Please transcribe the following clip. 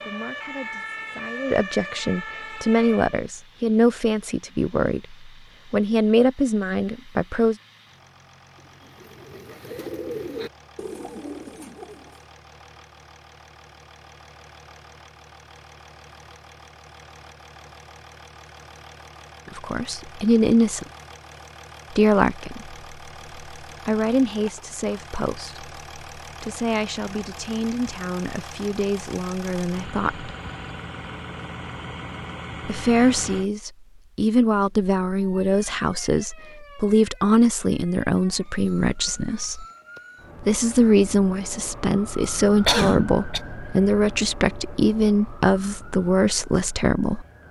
But Mark had a decided objection to many letters. He had no fancy to be worried. When he had made up his mind by prose, of course, in an innocent. Dear Larkin, I write in haste to save post, to say I shall be detained in town a few days longer than I thought. The Pharisees, even while devouring widows' houses, believed honestly in their own supreme righteousness. This is the reason why suspense is so intolerable, and the retrospect even of the worst less terrible.